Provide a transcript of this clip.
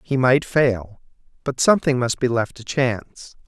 He might fail, but something must be left to chance.